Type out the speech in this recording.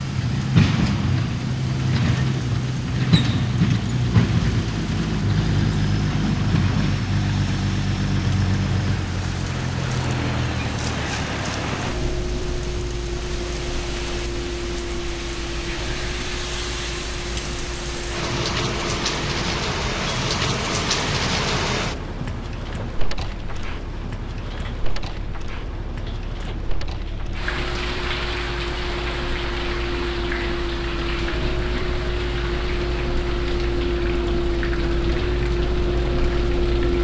(no speech)